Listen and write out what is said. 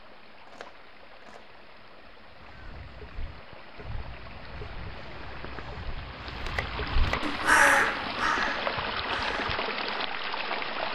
(no speech)